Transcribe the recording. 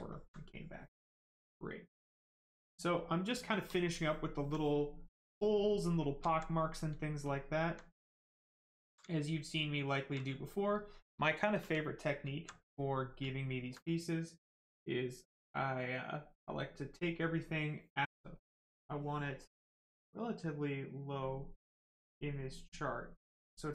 before we came back. Great. So I'm just kind of finishing up with the little holes and little pock marks and things like that, as you've seen me likely do before. My kind of favorite technique for giving me these pieces is I like to take everything out. I want it relatively low in this chart, so